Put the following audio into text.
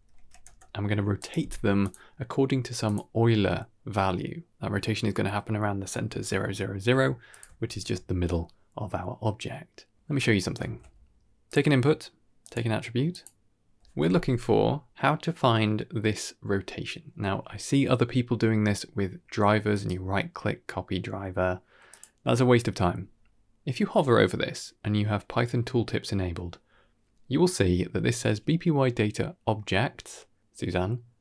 I'm going to rotate them according to some Euler value. That rotation is going to happen around the center 0, 0, 0, which is just the middle of our object. Let me show you something. Take an input, take an attribute. We're looking for how to find this rotation. Now, I see other people doing this with drivers, and you right-click, copy driver. That's a waste of time. If you hover over this and you have Python tooltips enabled, you will see that this says BPY data objects, Suzanne,